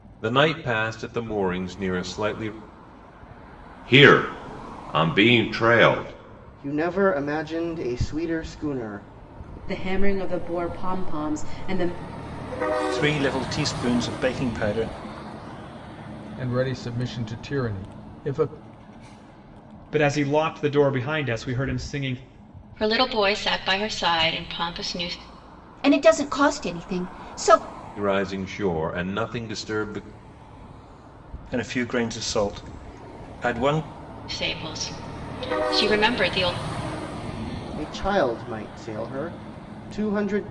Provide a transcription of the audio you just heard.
The night passed at the moorings near a slightly... Here! I'm being trailed. You never imagined a sweeter schooner. The hammering of the boar pom-poms and the... 3 little teaspoons of baking powder. And ready submission to tyranny. But as he locked the door behind us, we heard him singing. Her little boy sat by her side in pompous new... And it doesn't cost anything, so... Rising shore, and nothing disturbed the... And a few grains of salt. I'd one... Sables. She remembered the old... A child might sail her. 200